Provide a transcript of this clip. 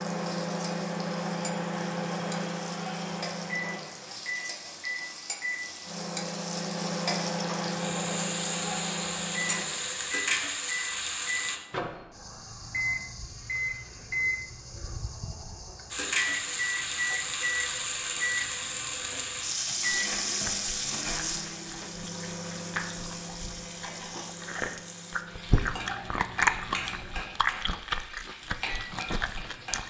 (no speech)